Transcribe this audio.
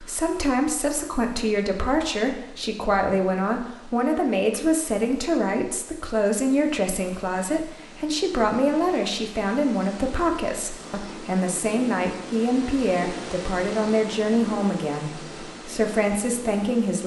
Sometimes subsequent to your departure, she quietly went on, one of the maids was setting to rights the clothes in your dressing closet, and she brought me a letter she found in one of the pockets. And the same night he and Pierre departed on their journey home again, Sir Francis thanking his